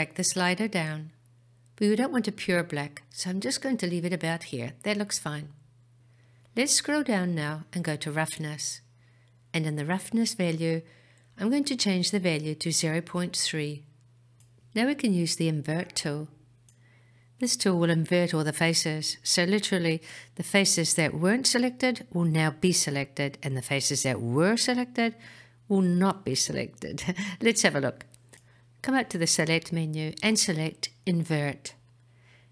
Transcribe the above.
Drag the slider down. But we don't want a pure black, so I'm just going to leave it about here. That looks fine. Let's scroll down now and go to roughness. And in the roughness value, I'm going to change the value to 0.3. Now we can use the invert tool. This tool will invert all the faces. So literally the faces that weren't selected will now be selected, and the faces that were selected will not be selected. Let's have a look. Come up to the select menu and select invert.